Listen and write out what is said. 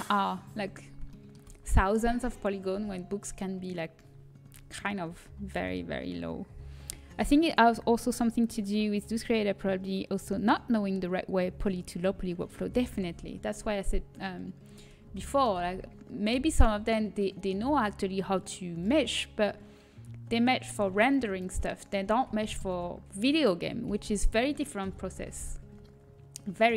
are like thousands of polygons when books can be like kind of very, very low. I think it has also something to do with those creators probably also not knowing the right way poly to low poly workflow. Definitely. That's why I said before, like maybe some of them, they know actually how to mesh, but they mesh for rendering stuff. They don't mesh for video game, which is very different process. Very